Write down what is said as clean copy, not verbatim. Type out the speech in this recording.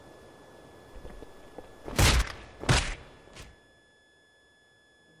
(no speech)